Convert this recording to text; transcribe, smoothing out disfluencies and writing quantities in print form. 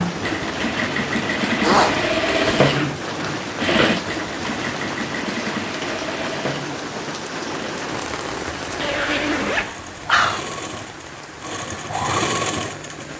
(no speech)